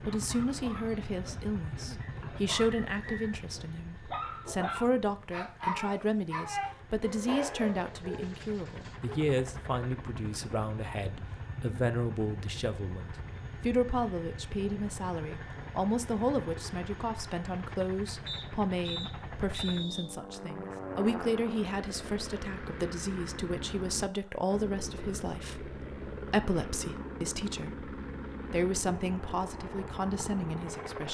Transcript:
But as soon as he heard of his illness, he showed an active interest in him, sent for a doctor, and tried remedies, but the disease turned out to be incurable. The years finally produced around the head a venerable dishevelment. Fyodor Pavlovich paid him a salary, almost the whole of which Smerdyakovv spent on clothes, pomade, perfumes, and such things. A week later he had his first attack of the disease to which he was subject all the rest of his life. Epilepsy. His teacher. There was something positively condescending in his expression.